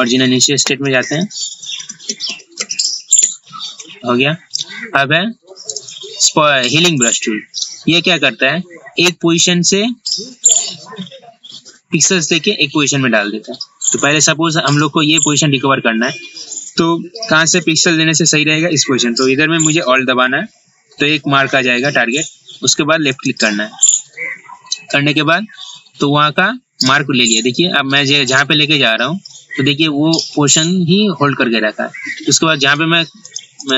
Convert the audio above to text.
Original initial state में जाते हैं, हो गया। अब है हीलिंग ब्रश टूल, ये क्या करता है, एक पोजीशन से पिक्सेल्स लेके एक पोजीशन में डाल देता है। तो पहले सपोज हम लोग को ये पोजीशन रिकवर करना है, तो कहाँ से पिक्सल देने से सही रहेगा, इस पोजीशन। तो इधर में मुझे ऑल्ट दबाना है, तो एक मार्क आ जाएगा टारगेट, उसके बाद लेफ्ट क्लिक करना है, करने के बाद तो वहाँ का मार्क ले लिया। देखिए अब मैं जहाँ पे लेके जा रहा हूँ, तो देखिए वो पोजीशन ही होल्ड करके रखा है। उसके बाद जहाँ पे मैं